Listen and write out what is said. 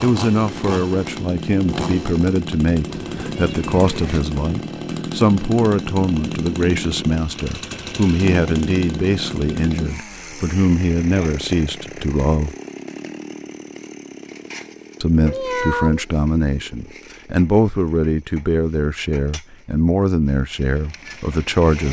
It was enough for a wretch like him to be permitted to make, at the cost of his life, some poor atonement to the gracious master, whom he had indeed basely injured, but whom he had never ceased to love. Submit to French domination, and both were ready to bear their share, and more than their share, of the charges